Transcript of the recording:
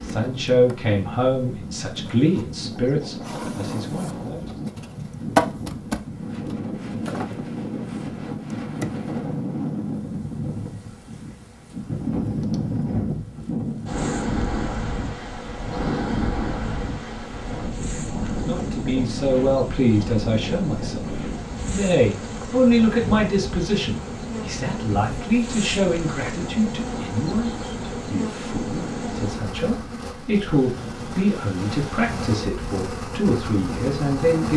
Sancho came home in such glee and spirits as his wife noticed. Not to be so well pleased as I show myself. Nay, only look at my disposition. Is that likely to show ingratitude to anyone? You fool, said Sancho. It will be only to practice it for 2 or 3 years and then